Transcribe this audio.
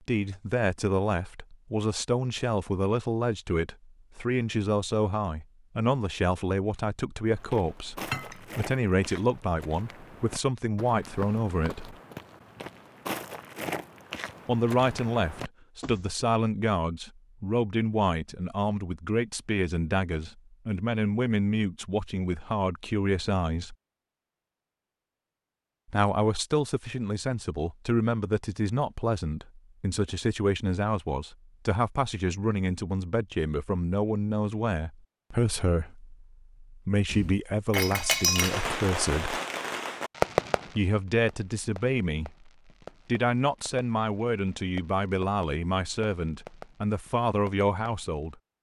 Indeed, there to the left was a stone shelf with a little ledge to it, 3 inches or so high, and on the shelf lay what I took to be a corpse. At any rate, it looked like one, with something white thrown over it. On the right and left stood the silent guards, robed in white and armed with great spears and daggers, and men and women mutes watching with hard, curious eyes. Now I was still sufficiently sensible to remember that it is not pleasant, in such a situation as ours was, to have passengers running into one's bedchamber from no one knows where. Curse her. May she be everlastingly accursed. Ye have dared to disobey me. Did I not send my word unto you by Bilali, my servant, and the father of your household,